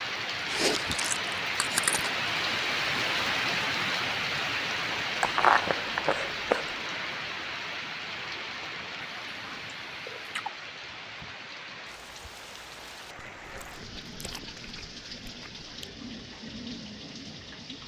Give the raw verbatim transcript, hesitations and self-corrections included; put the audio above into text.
(no speech)